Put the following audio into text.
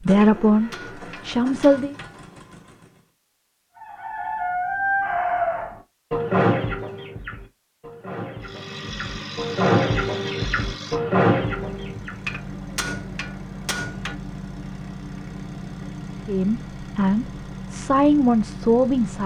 Thereupon, Shams al-Din came and, sighing one sobbing sigh,